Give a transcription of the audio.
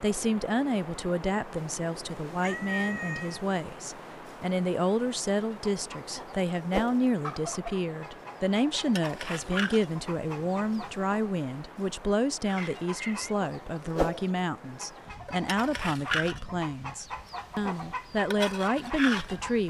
They seemed unable to adapt themselves to the white man and his ways, and in the older settled districts they have now nearly disappeared. The name Chinook has been given to a warm, dry wind which blows down the eastern slope of the Rocky Mountains and out upon the Great Plains. The tunnel that led right beneath the tree